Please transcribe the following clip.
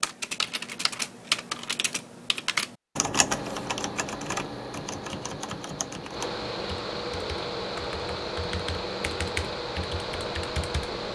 (no speech)